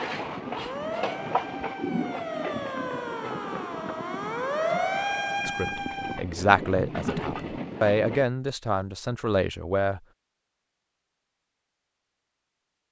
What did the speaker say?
Script exactly as it happened. Again, this time to Central Asia, where